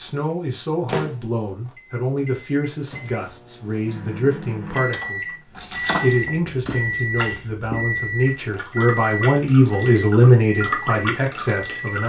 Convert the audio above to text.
Snow is so hard blown that only the fiercest gusts raise the drifting particles. It is interesting to note the balance of nature whereby one evil is eliminated by the excess of another.